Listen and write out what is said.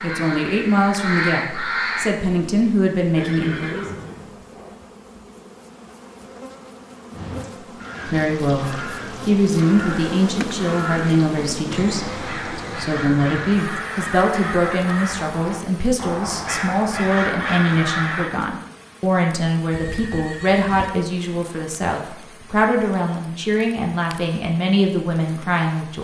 "It's only 8 miles from the gap," said Pennington, who had been making inquiries. "Very well," he resumed with the ancient chill hardening over his features. "So then let it be." His belt had broken in the struggles, and pistols, small sword, and ammunition were gone. Warrenton, where the people, red-hot as usual for the South, crowded around them, cheering and laughing, and many of the women crying with joy.